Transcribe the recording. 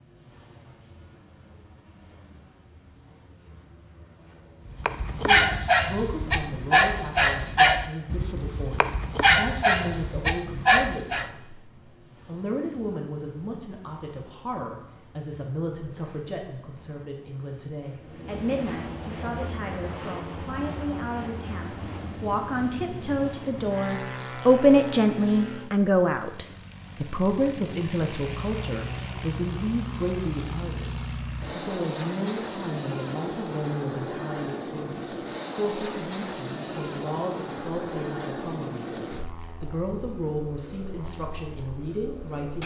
Both of them, the Lord have set me picture before me. That's the moment the whole concern would come. A learned woman was as much an object of horror as is a militant suffragette in conservative England today. At midnight, he saw the tiger crawl quietly out of his hammock, walk on tiptoe to the door, open it gently, and go out. The progress of intellectual culture was indeed greatly retarded. But there was no time when the light of learning was entirely extinguished. Filthy and messy though the laws of the 12 Tables were promulgated, the girls of Rome received instruction in reading, writing,